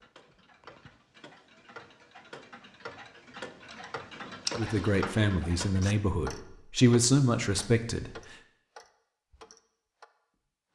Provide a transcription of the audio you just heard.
With the great families in the neighborhood, she was so much respected.